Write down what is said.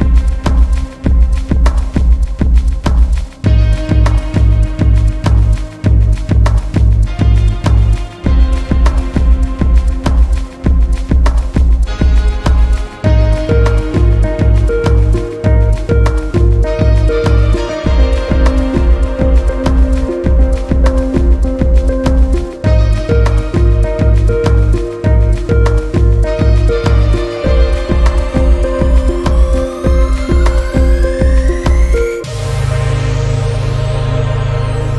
(no speech)